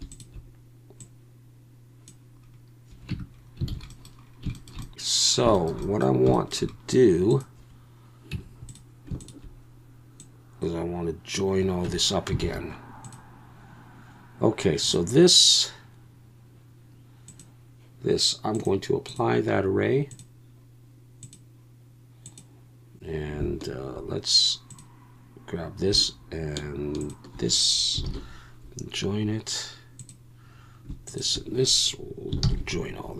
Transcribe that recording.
So what I want to do is I want to join all this up again. Okay, so this I'm going to apply that array, and let's grab this and this and join it. This and this will join all